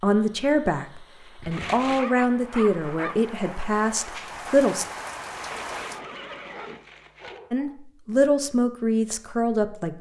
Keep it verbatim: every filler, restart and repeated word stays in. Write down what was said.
on the chair back, and all round the theater where it had passed, little little smoke wreaths curled up like